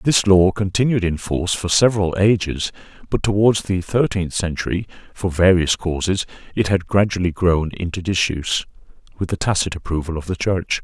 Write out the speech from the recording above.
This law continued in force for several ages, but towards the 13th century, for various causes, it had gradually grown into disuse, with the tacit approval of the Church.